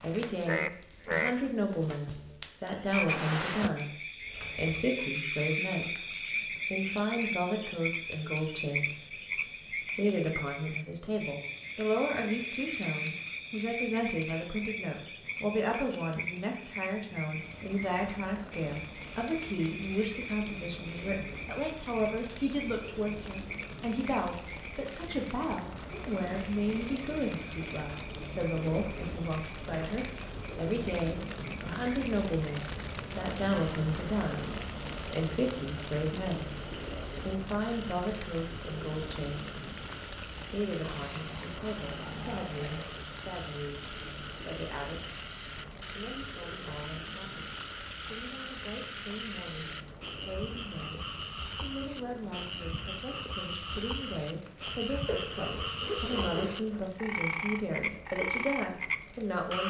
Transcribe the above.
Every day, 100 noblemen sat down with him to dine, and 50 brave knights, in fine velvet coats and gold chairs, waited upon him at his table. The lower of these 2 tones is represented by the printed note, while the upper one is the next higher tone in the diatonic scale of the key in which the composition is written. At length, however, he did look towards her, and he bowed. But such a bow, where may you be going, sweet love? Said the wolf as he walked beside her. Every day, 100 noblemen sat down with him to dine, and 50 brave knights, in fine velvet coats and gold chains, waited upon him at his table. Sad news, said the abbot. And then he told him all that happened. It was on a bright spring morning, early in May. The little red lantern had just finished putting away the breakfast cups, and her mother came bustling in from the dairy, ready to die, and not one